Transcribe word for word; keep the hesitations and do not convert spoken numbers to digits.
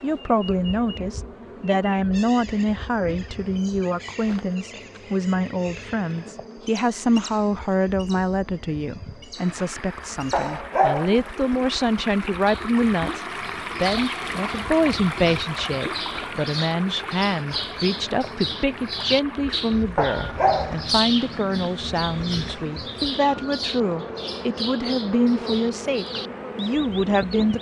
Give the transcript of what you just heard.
You probably noticed that I am not in a hurry to renew acquaintance with my old friends. He has somehow heard of my letter to you and suspects something. A little more sunshine to ripen the nut. Then, not a boy's impatient shake, but a man's hand reached up to pick it gently from the burr and find the kernel sound and sweet. If that were true, it would have been for your sake. You would have been the